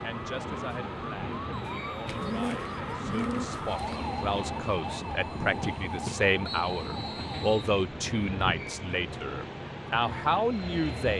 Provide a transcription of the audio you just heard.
And just as I had planned, we all arrived at a certain spot on Cloud's coast at practically the same hour, although 2 nights later. Now, how knew they